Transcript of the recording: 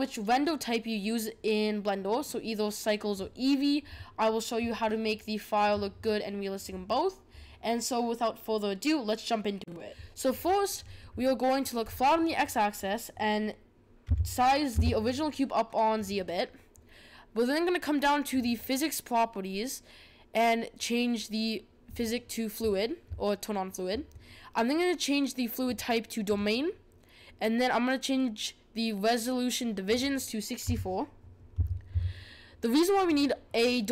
which render type you use in Blender, so either Cycles or Eevee. I will show you how to make the file look good and realistic in both. And so without further ado, let's jump into it. So first, we are going to look flat on the x-axis and size the original cube up on Z a bit. We're then going to come down to the physics properties and change the physics to fluid, or turn on fluid. I'm then going to change the fluid type to domain, and then I'm going to change the resolution divisions to 64. The reason why we need a